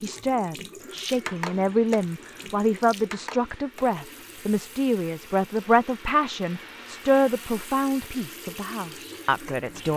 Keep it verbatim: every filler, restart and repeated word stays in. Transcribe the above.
He stared, shaking in every limb, while he felt the destructive breath, the mysterious breath, the breath of passion, stir the profound peace of the house. Not good, it's door.